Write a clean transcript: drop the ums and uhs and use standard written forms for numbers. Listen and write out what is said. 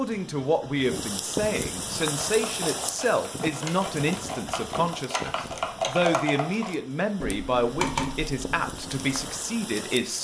According to what we have been saying, sensation itself is not an instance of consciousness, though the immediate memory by which it is apt to be succeeded is